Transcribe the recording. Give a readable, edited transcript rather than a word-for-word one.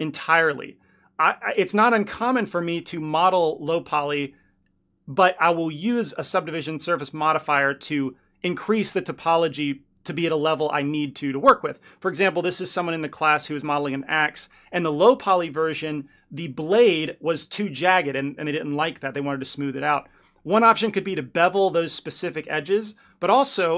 entirely. It's not uncommon for me to model low poly, but I will use a subdivision surface modifier to increase the topology to be at a level I need to work with. For example, this is someone in the class who is modeling an axe, and the low poly version, the blade was too jagged, and they didn't like that. They wanted to smooth it out. One option could be to bevel those specific edges, but also